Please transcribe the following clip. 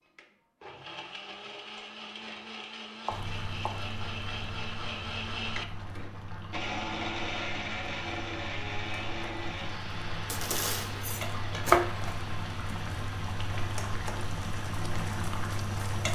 (no speech)